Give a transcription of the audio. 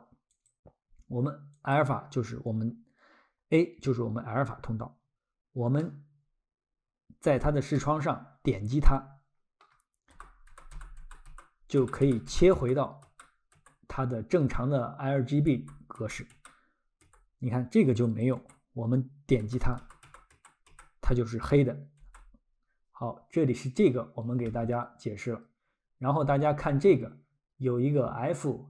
我们阿尔法就是我们 A 就是我们阿尔法通道，我们在它的视窗上点击它，就可以切回到它的正常的 RGB 格式。你看这个就没有，我们点击它，它就是黑的。好，这里是这个我们给大家解释了。然后大家看这个有一个 F